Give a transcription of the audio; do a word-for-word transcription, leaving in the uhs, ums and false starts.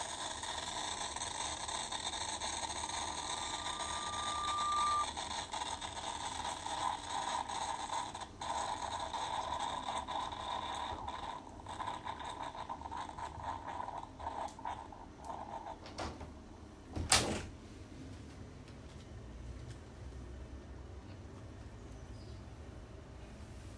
(no speech)